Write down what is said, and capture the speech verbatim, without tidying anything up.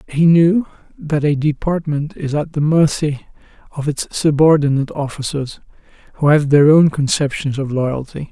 He knew that a department is at the mercy of its subordinate officers, who have their own conceptions of loyalty.